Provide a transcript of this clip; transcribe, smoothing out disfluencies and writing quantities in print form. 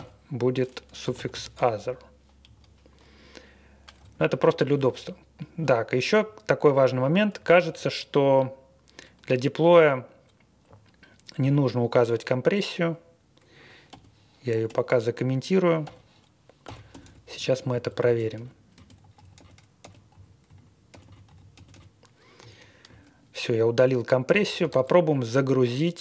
будет суффикс other. Это просто для удобства. Так, еще такой важный момент. Кажется, что для деплоя не нужно указывать компрессию. Я ее пока закомментирую. Сейчас мы это проверим. Все, я удалил компрессию. Попробуем загрузить